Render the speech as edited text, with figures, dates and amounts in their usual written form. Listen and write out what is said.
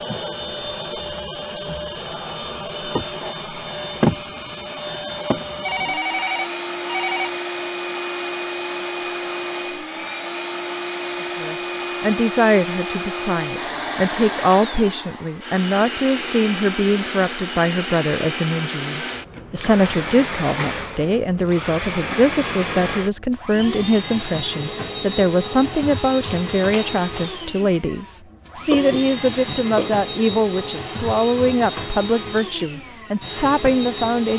and desired her to be quiet, and take all patiently, and not to esteem her being corrupted by her brother as an injury. The senator did call next day, and the result of his visit was that he was confirmed in his impression that there was something about him very attractive to ladies. See that he is a victim of that evil which is swallowing up public virtue and sapping the foundation